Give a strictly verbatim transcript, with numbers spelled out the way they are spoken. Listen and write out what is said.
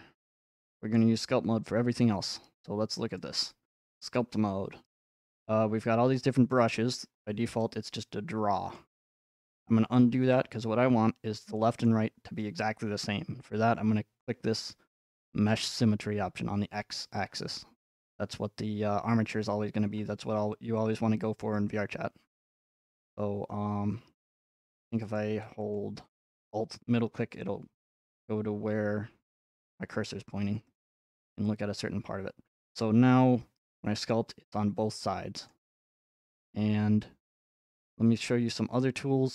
we're going to use sculpt mode for everything else. So let's look at this. Sculpt mode. Uh, we've got all these different brushes. By default, it's just a draw. I'm going to undo that because what I want is the left and right to be exactly the same. For that, I'm going to click this mesh symmetry option on the X axis. That's what the uh, armature is always going to be. That's what I'll, you always want to go for in VRChat. So um, I think if I hold Alt middle click, it'll go to where my cursor is pointing and look at a certain part of it. So now when I sculpt, it's on both sides. And let me show you some other tools